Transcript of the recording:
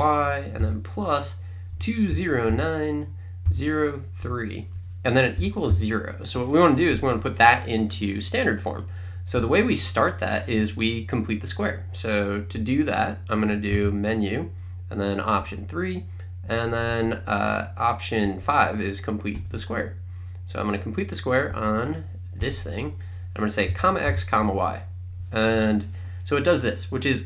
y, and then plus 20903, and then it equals 0. So what we want to do is we want to put that into standard form. So the way we start that is we complete the square. So to do that, I'm going to do menu, and then option 3, and then option 5 is complete the square. So I'm going to complete the square on this thing. I'm going to say comma x, comma y. And so it does this, which is